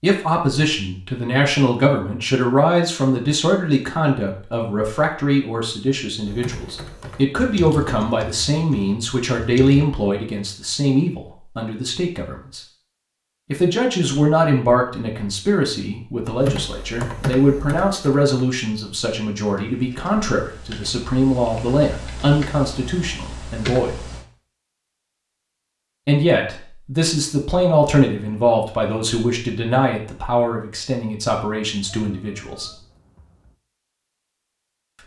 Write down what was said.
If opposition to the national government should arise from the disorderly conduct of refractory or seditious individuals, it could be overcome by the same means which are daily employed against the same evil under the state governments. If the judges were not embarked in a conspiracy with the legislature, they would pronounce the resolutions of such a majority to be contrary to the supreme law of the land, unconstitutional and void. And yet, this is the plain alternative involved by those who wish to deny it the power of extending its operations to individuals.